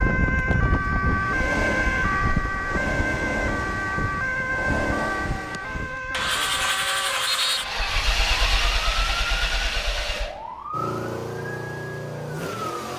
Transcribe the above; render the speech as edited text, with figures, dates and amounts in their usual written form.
(no speech)